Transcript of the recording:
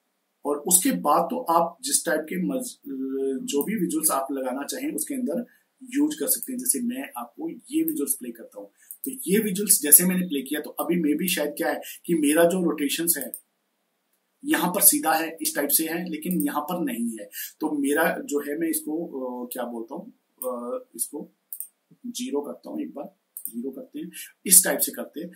और उसके बाद तो आप जिस टाइप के जो भी विजुअल्स आप लगाना चाहें उसके अंदर यूज कर सकते हैं। जैसे मैं आपको ये विजुअल्स प्ले करता हूँ, तो ये विजुअल्स जैसे मैंने प्ले किया, तो अभी मे भी शायद क्या है कि मेरा जो रोटेशंस है यहाँ पर सीधा है, इस टाइप से है, लेकिन यहाँ पर नहीं है। तो मेरा जो है, मैं इसको क्या बोलता हूँ, इसको 0 करता हूँ, एक बार 0 करते हैं, इस टाइप से करते हैं।